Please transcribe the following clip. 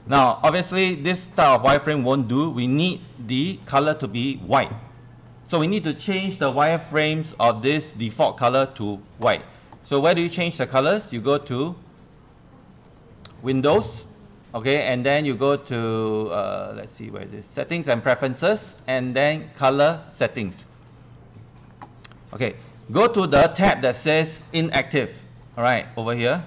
Now, obviously, this type of wireframe won't do. We need the color to be white. So we need to change the wireframes of this default color to white. So where do you change the colors? You go to Windows, okay, and then you go to, let's see, where is this? Settings and Preferences, and then Color Settings. Okay, go to the tab that says Inactive. All right, over here.